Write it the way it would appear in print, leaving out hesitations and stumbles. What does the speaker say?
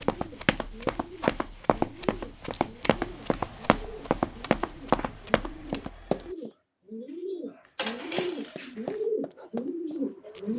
(no speech)